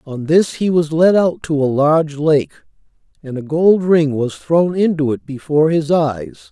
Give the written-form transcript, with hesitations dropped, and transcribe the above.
On this he was led out to a large lake, and a gold ring was thrown into it before his eyes.